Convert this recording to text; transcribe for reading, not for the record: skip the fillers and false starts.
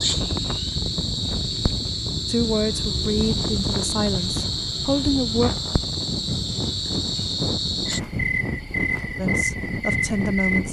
2 words were breathed into the silence, holding a word of tender moments.